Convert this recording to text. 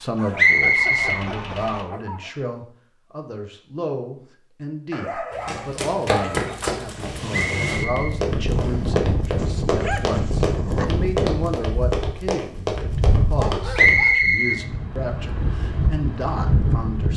Some of the voices sounded loud and shrill, others low and deep, but all languages have the tone aroused the children's interest at once and made them wonder what occasion could cause so much amusement, rapture, and Dot found herself